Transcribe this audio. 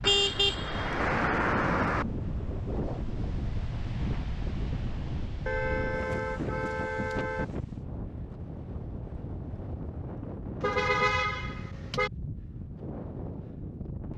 (no speech)